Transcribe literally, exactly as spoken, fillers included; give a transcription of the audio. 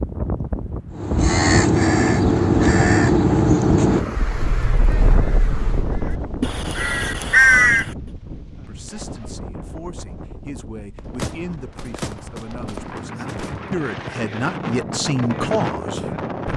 Persistency in forcing his way within the precincts of another's personality. Spirit had not yet seen cause.